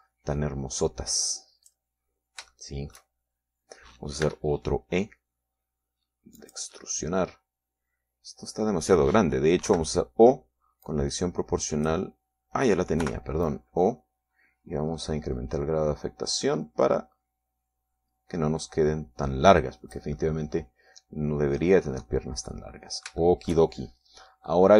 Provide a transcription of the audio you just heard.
tan hermosotas. ¿Sí? Vamos a hacer otro E de extrusionar. Esto está demasiado grande. De hecho, vamos a hacer O con la adición proporcional. Ah, ya la tenía, perdón. O. Y vamos a incrementar el grado de afectación para que no nos queden tan largas, porque definitivamente no debería tener piernas tan largas. Okidoki. Ahora